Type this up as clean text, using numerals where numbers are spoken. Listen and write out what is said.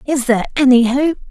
Is there any hope?